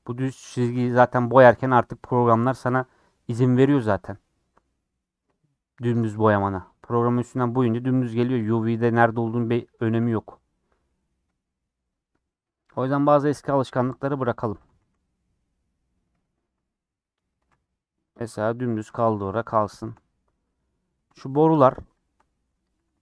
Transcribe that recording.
Bu düz çizgiyi zaten boyarken artık programlar sana izin veriyor zaten. Dümdüz boyamana. Programın üstünden boyunca dümdüz geliyor. UV'de nerede olduğunun bir önemi yok. O yüzden bazı eski alışkanlıkları bırakalım. Mesela dümdüz kaldı orada kalsın. Şu borular